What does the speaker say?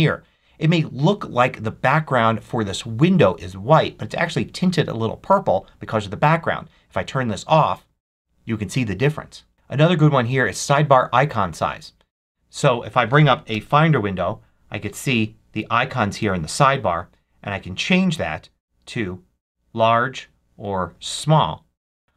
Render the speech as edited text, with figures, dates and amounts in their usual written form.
here. It may look like the background for this window is white, but it's actually tinted a little purple because of the background. If I turn this off you can see the difference. Another good one here is sidebar icon size. So if I bring up a Finder window I can see the icons here in the sidebar and I can change that to large or small.